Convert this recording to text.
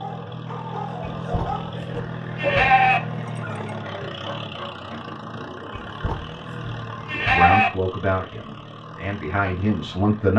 Brown spoke about him, and behind him slunk the